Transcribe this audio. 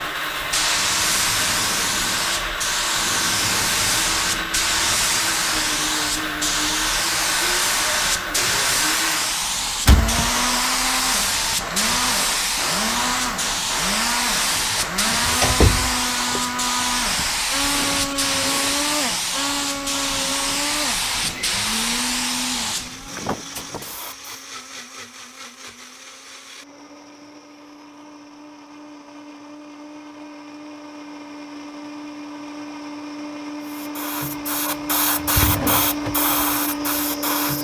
(no speech)